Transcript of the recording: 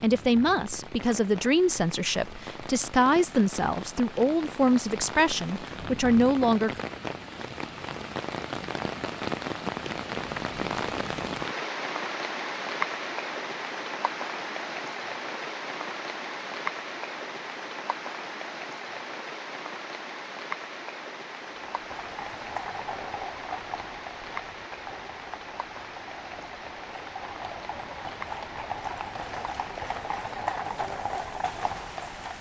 And if they must, because of the dream censorship, disguise themselves through old forms of expression which are no longer